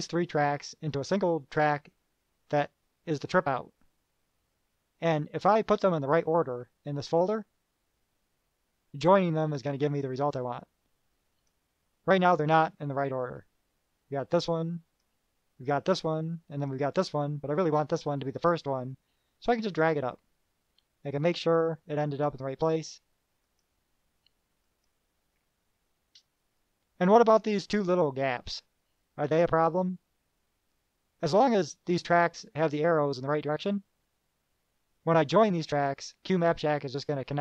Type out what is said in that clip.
3 tracks into a single track that is the trip out. And if I put them in the right order in this folder, joining them is going to give me the result I want. Right now they're not in the right order. We got this one, we've got this one, and then we've got this one, but I really want this one to be the first one, so I can just drag it up. I can make sure it ended up in the right place. And what about these 2 little gaps? Are they a problem? As long as these tracks have the arrows in the right direction, when I join these tracks, QMapJack is just going to connect